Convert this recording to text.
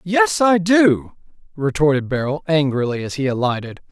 "Yes, I do," retorted Beryl angrily as he alighted.